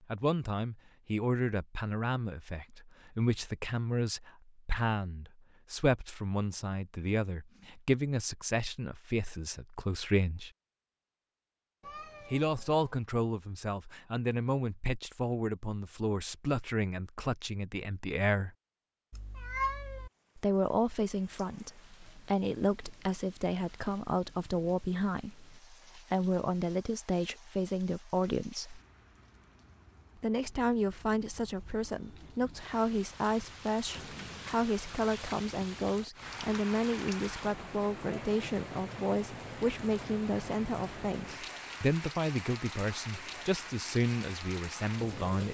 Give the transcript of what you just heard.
At one time, he ordered a panorama effect, in which the cameras panned, swept from one side to the other, giving a succession of faces at close range. He lost all control of himself, and in a moment pitched forward upon the floor, spluttering and clutching at the empty air. They were all facing front, and it looked as if they had come out of the wall behind, and were on the little stage facing the audience. The next time you find such a person, note how his eyes flash, how his color comes and goes, and the many indescribable gradations of voice which make him the center of things. Identify the guilty person just as soon as we are assembled down